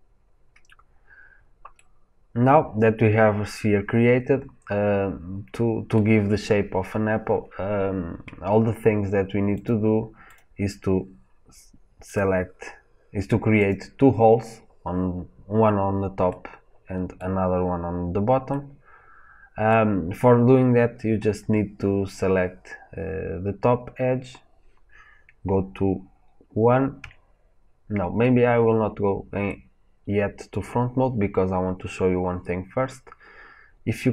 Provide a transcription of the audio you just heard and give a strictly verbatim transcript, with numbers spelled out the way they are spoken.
Now that we have a sphere created, uh, to, to give the shape of an apple, um, all the things that we need to do is to select, is to create two holes, on one on the top and another one on the bottom. Um, for doing that, you just need to select uh, the top edge, go to one. No, maybe I will not go uh, yet to front mode, because I want to show you one thing first. If you